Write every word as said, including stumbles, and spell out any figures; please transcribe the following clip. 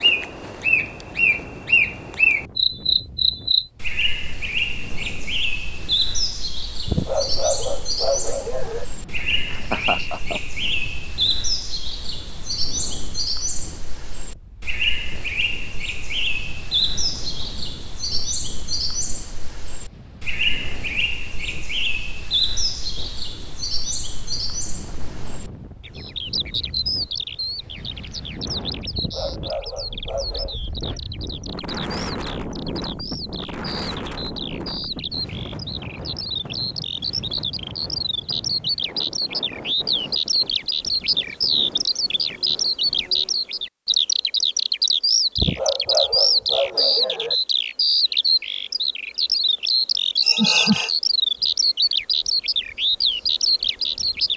(no speech)